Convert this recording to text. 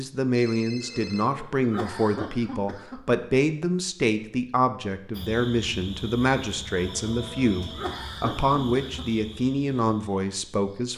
the Malians did not bring before the people, but bade them state the object of their mission to the magistrates and the few, upon which the Athenian envoy spoke as